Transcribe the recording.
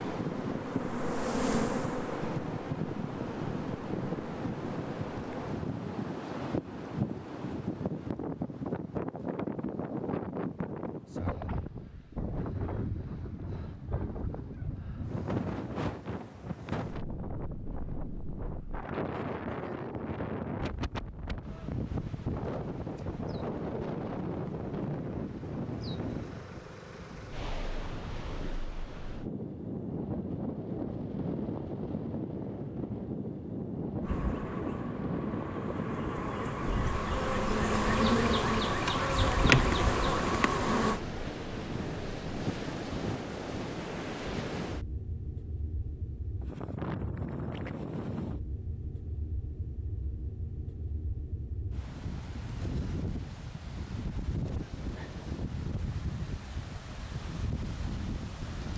(no speech)